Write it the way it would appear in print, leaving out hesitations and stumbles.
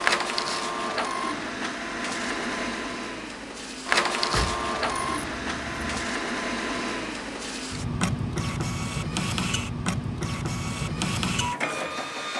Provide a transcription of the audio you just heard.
(no speech)